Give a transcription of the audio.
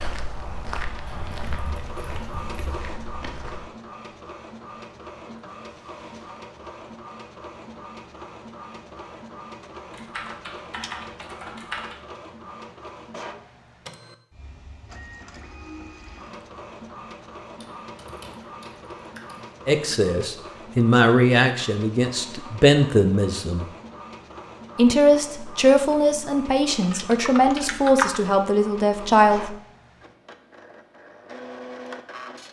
Excess in my reaction against Benthamism. Interest, cheerfulness and patience are tremendous forces to help the little deaf child.